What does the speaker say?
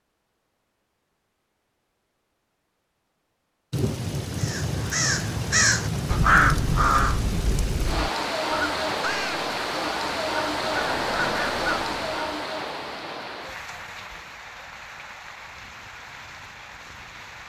(no speech)